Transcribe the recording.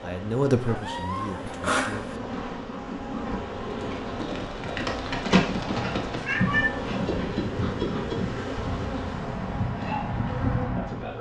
I had no other purpose in you but to steal.